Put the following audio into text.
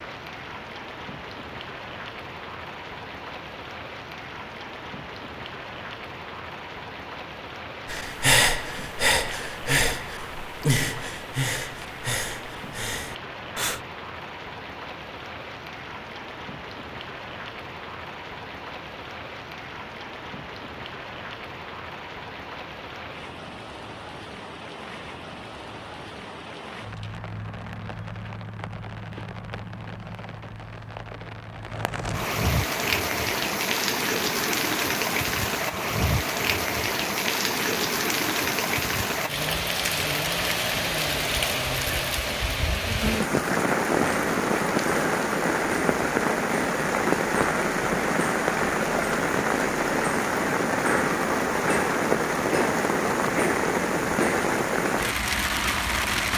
(no speech)